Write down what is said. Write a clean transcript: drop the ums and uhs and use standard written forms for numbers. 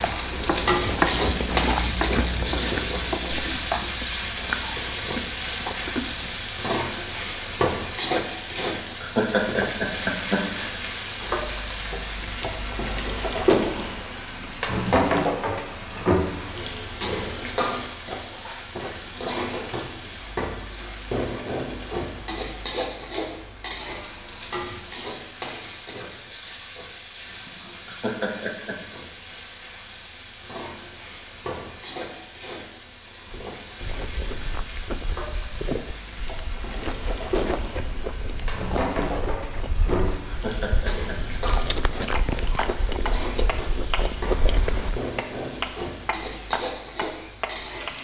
(no speech)